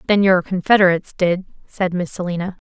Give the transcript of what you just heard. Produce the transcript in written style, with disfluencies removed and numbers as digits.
"Then your Confederates did," said Miss Selina.